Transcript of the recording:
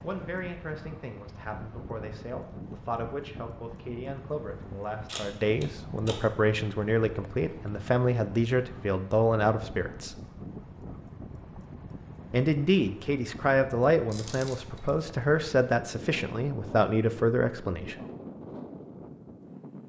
One very interesting thing must have happened before they sailed, the thought of which helped both Katy and Clover through the last hard days, when the preparations were nearly complete, and the family had leisure to feel dull and out of spirits. And indeed Katy's cry of delight when the plan was proposed to her said that sufficiently, without need of further explanation.